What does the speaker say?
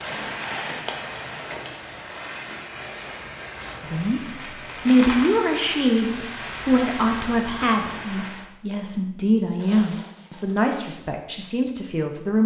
Then maybe you're a sheep who had ought to have had him. Yes, indeed I am. It's the nice respect she seems to feel for the